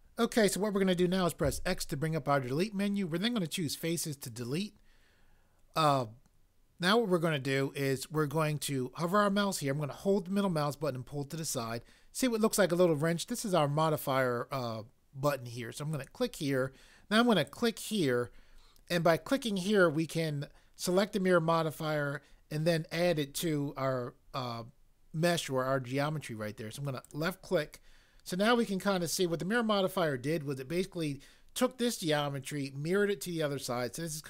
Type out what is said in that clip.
Okay, so what we're going to do now is press X to bring up our delete menu. We're then going to choose faces to delete. Now what we're going to do is we're going to hover our mouse here. I'm going to hold the middle mouse button and pull it to the side. See what looks like a little wrench? This is our modifier button here. So I'm going to click here. Now I'm going to click here. And by clicking here, we can select the mirror modifier and then add it to our mesh or our geometry right there. So I'm going to left click. So now we can kind of see what the mirror modifier did was it basically took this geometry, mirrored it to the other side. So this is